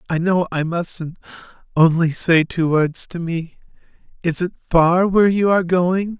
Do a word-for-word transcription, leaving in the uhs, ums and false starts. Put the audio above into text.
I know I mustn't only say two words to me. Is it far where you are going?